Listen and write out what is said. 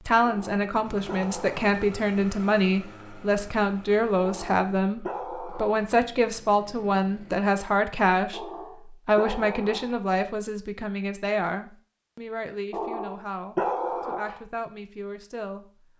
talents and accomplishments that can't be turned into money, lest Count Dirlos have them. But when such gifts fall to one that has hard cash, I wish my condition of life was as becoming as they are. Me rightly, few know how. To act without me fewer still.